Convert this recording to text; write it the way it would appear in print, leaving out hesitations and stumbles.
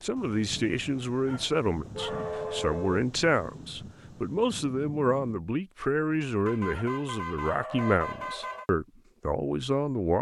Some of these stations were in settlements, some were in towns, but most of them were on the bleak prairies or in the hills of the Rocky Mountains. Always on the watch.